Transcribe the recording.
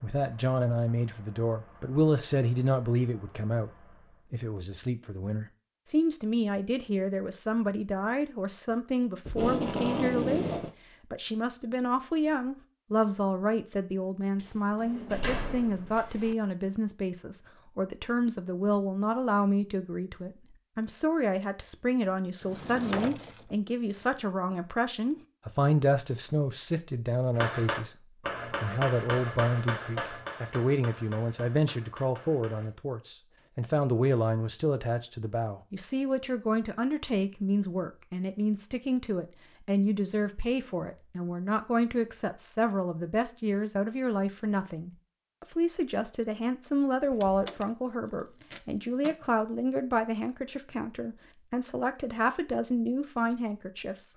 With that, John and I made for the door, but Willis said he did not believe it would come out, if it was asleep for the winter. Seems to me I did hear there was somebody died or something before we came here to live, but she must have been awful young. Love's all right, said the old man, smiling, but this thing has got to be on a business basis, or the terms of the will not allow me to agree to it. I'm sorry I had to spring it on you so suddenly and give you such a wrong impression. A fine dust of snow sifted down on our faces. And how that old barn did creak. After waiting a few moments, I ventured to crawl forward on the thwarts, and found the whale line was still attached to the bow. You see, what you're going to undertake means work, and it means sticking to it, and you deserve pay for it, and we're not going to accept several of the best years out of your life for nothing. Felice suggested a handsome leather wallet for Uncle Herbert, and Julia Cloud lingered by the handkerchief counter and selected half a dozen new fine handkerchiefs.